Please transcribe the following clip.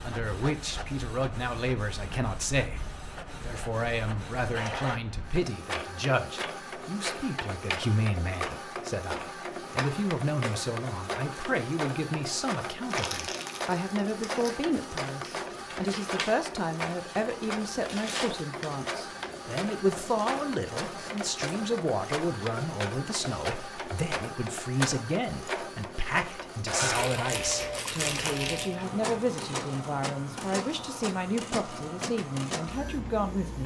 Under which Peter Rugg now labours I cannot say. Therefore I am rather inclined to pity than to judge. You speak like a humane man, said I, and if you have known him so long, I pray you will give me some account of him. I have never before been at Paris, and it is the first time I have ever even set my foot in France. Then it would thaw a little, and streams of water would run over the snow. Then it would freeze again, and pack it into solid ice. To tell you that you have never visited the environs, for I wish to see my new property this evening, and had you gone with me,